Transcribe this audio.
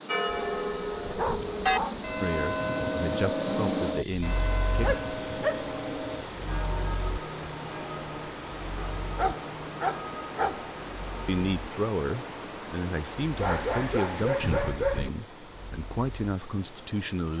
Rear. They just stopped with the in kick. A neat thrower, and I seem to have plenty of gumption for the thing, and quite enough constitutional